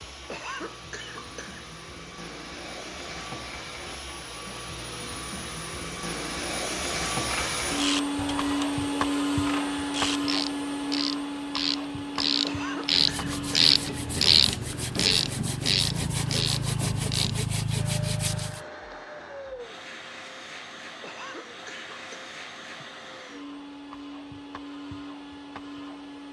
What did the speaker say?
(no speech)